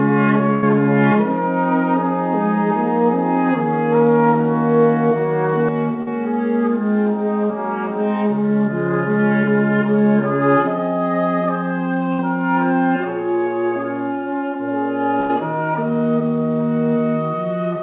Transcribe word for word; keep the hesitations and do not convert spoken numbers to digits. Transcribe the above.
(no speech)